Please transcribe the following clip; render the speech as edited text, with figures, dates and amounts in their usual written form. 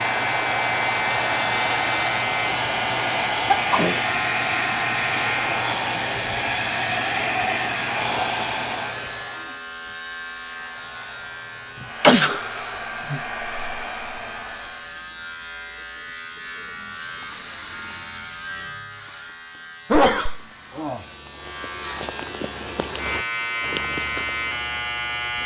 (no speech)